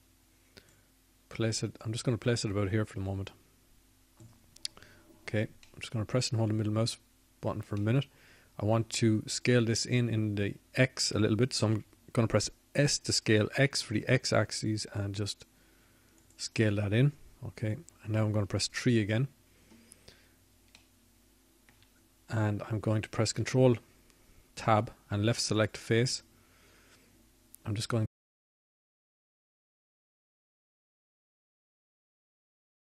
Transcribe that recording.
place it. I'm just going to place it about here for the moment. Okay, I'm just going to press and hold the middle mouse button for a minute. I want to scale this in the X a little bit, so I'm going to press S to scale X for the X axis and just scale that in. Okay, and now I'm going to press 3 again, and I'm going to press Control Tab and left select face. I'm just going